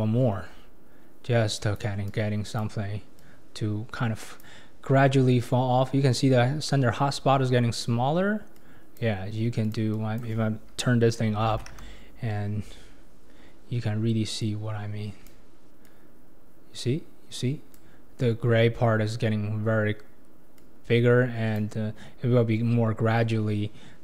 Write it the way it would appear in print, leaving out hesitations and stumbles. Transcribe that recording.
or more, just getting something to kind of gradually fall off. You can see the center hotspot is getting smaller. Yeah, you can do, if I turn this thing up, and you can really see what I mean. You see the gray part is getting very bigger, and it will be more gradually